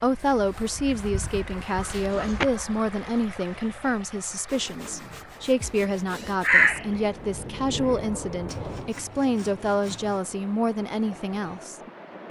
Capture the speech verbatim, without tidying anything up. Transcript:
Othello perceives the escaping Cassio, and this, more than anything, confirms his suspicions. Shakespeare has not got this, and yet this casual incident explains Othello's jealousy more than anything else.